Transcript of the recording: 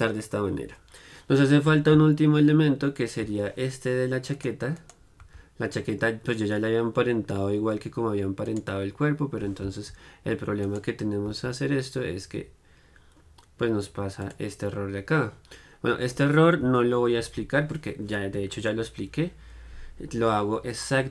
de esta manera. Nos hace falta un último elemento que sería este de la chaqueta. La chaqueta pues yo ya la había emparentado igual que como había emparentado el cuerpo, pero entonces el problema que tenemos a hacer esto es que pues nos pasa este error de acá. Bueno, este error no lo voy a explicar porque ya de hecho ya lo expliqué. Lo hago exactamente